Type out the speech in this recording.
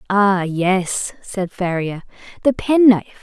"Ah, yes," said Faria, "the penknife.